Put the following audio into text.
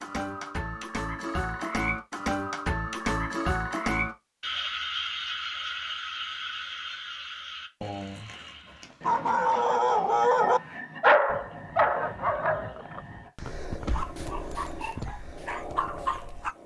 (no speech)